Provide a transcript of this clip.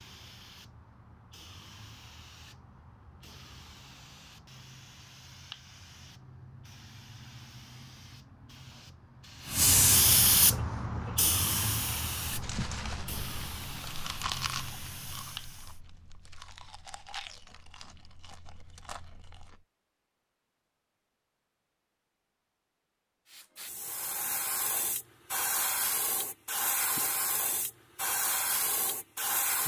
(no speech)